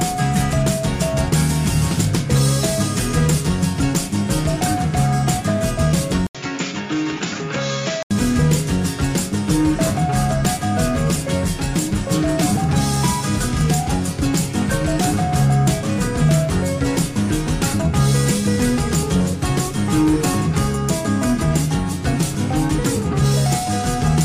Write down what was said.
(no speech)